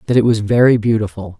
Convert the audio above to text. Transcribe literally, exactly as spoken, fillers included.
that it was very beautiful.